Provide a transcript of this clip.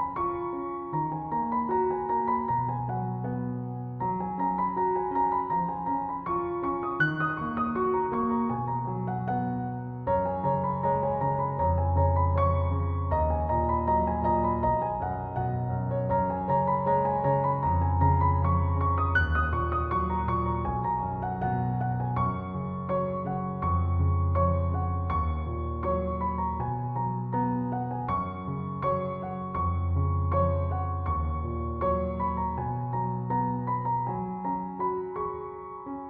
(no speech)